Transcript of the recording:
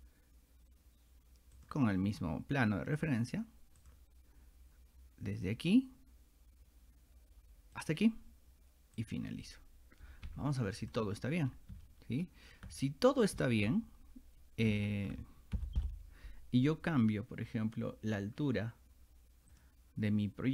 con el mismo plano de referencia, desde aquí hasta aquí, y finalizo. Vamos a ver si todo está bien, ¿sí? Si todo está bien, y yo cambio, por ejemplo, la altura de mi proyecto,